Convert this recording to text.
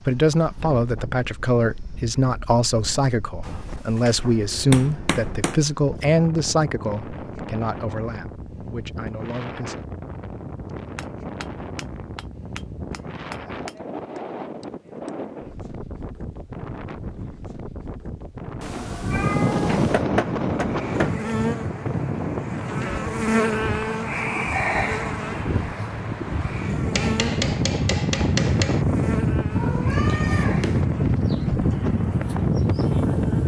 But it does not follow that the patch of color is not also psychical, unless we assume that the physical and the psychical cannot overlap, which I no longer consider.